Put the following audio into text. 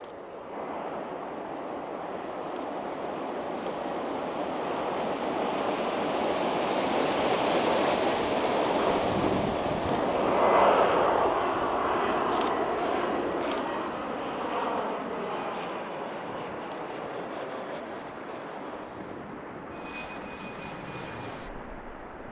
(no speech)